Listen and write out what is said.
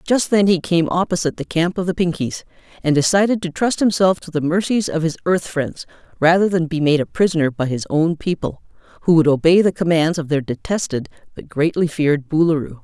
Just then he came opposite the camp of the Pinkies, and decided to trust himself to the mercies of his Earth friends, rather than be made a prisoner by his own people, who would obey the commands of their detested but greatly feared Boolaroo.